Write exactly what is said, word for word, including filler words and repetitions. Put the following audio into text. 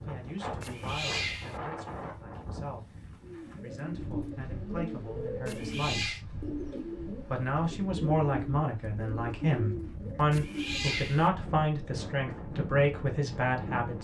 and used to be violent and heartstrong like himself, resentful and implacable in her dislikes. But now she was more like Monica than like him, one who could not find the strength to break with his bad habits